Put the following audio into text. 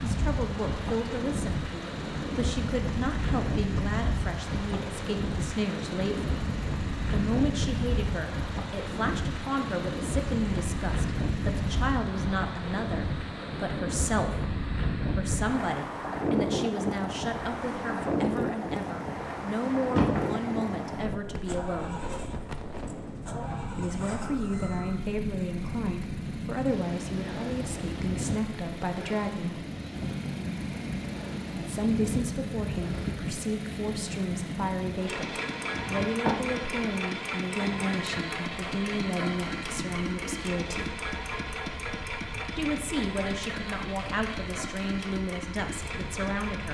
His troubled look filled her with sympathy, but she could not help being glad afresh that he had escaped the snares laid for him. The moment she hated her, it flashed upon her with a sickening disgust that the child was not another, but herself, or somebody, and that she was now shut up with her forever and ever, no more for one moment ever to be alone. It is well for you that I am favorably inclined, for otherwise you would hardly escape being snapped up by the dragon. At some distance before him he perceived 4 streams of fiery vapor, regularly appearing and again vanishing after dimly lighting up the surrounding obscurity. She would see whether she could not walk out of the strange luminous dusk that surrounded her,